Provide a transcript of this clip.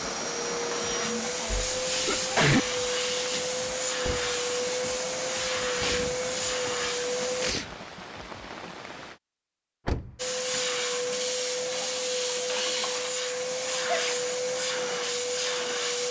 (no speech)